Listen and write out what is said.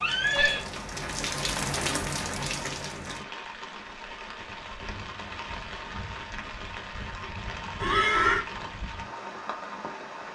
(no speech)